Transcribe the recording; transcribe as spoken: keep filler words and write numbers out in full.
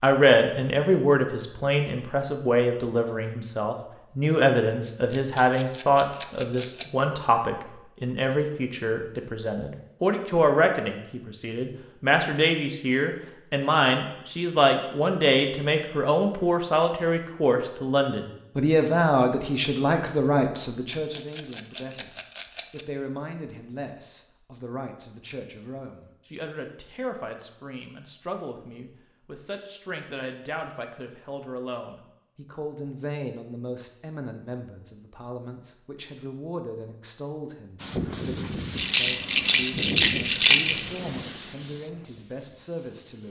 I read in every word of his plain, impressive way of delivering himself new evidence of his having thought of this one topic in every feature it presented. "According to our reckoning," he proceeded, "Mas'r Davy's here, and mine, she's like one day to make her own poor solitary course to London." But he avowed that he should like the rites of the Church of England better if they reminded him less of the rites of the Church of Rome. She uttered a terrified scream, and struggled with me with such strength that I doubt if I could have held her alone. He called in vain on the most eminent members of the parliaments which had rewarded and extolled him for his self-freedom and free reform, rendering his best service to Louis.